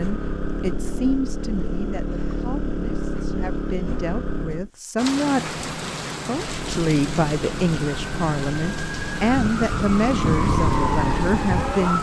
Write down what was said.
It seems to me that the colonists have been dealt with somewhat harshly by the English Parliament, and that the measures of the latter have been